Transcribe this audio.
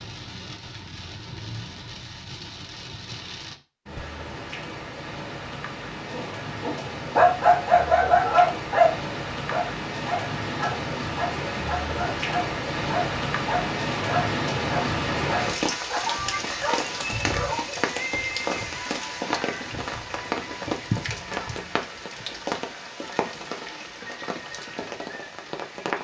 (no speech)